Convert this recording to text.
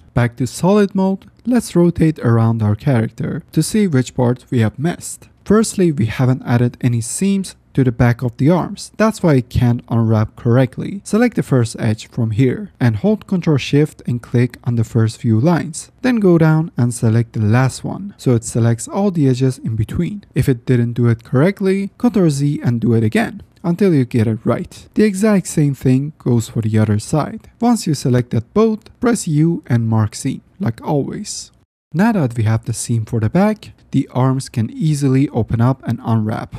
Back to solid mode, let's rotate around our character to see which part we have missed. Firstly, we haven't added any seams to the back of the arms, that's why it can't unwrap correctly. Select the first edge from here and hold Ctrl Shift and click on the first few lines. Then go down and select the last one, so it selects all the edges in between. If it didn't do it correctly, Ctrl Z and do it again until you get it right. The exact same thing goes for the other side. Once you selected both, press U and mark seam, like always. Now that we have the seam for the back, the arms can easily open up and unwrap.